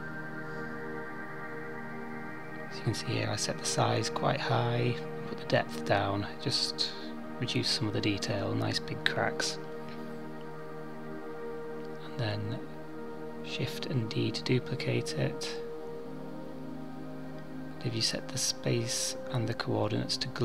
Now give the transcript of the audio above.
As you can see here, I set the size quite high, put the depth down, just reduce some of the detail, nice big cracks. And then Shift and D to duplicate it. If you set the space and the coordinates to